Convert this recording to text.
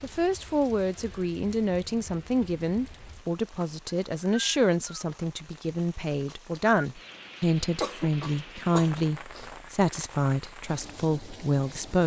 The first 4 words agree in denoting something given or deposited as an assurance of something to be given, paid, or done. Entered, friendly, kindly, satisfied, trustful, well disposed.